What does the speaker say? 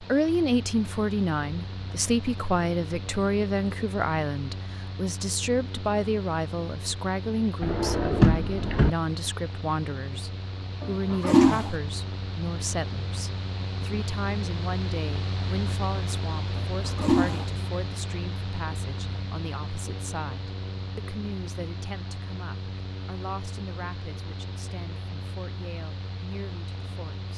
Early in 1849, the sleepy quiet of Victoria, Vancouver Island was disturbed by the arrival of straggling groups of ragged, nondescript wanderers who were neither trappers nor settlers. 3 times in one day, windfall and swamp forced the party to ford the stream for passage on the opposite side. The canoes that attempt to come up are lost in the rapids which extend from Fort Yale nearly to the forts.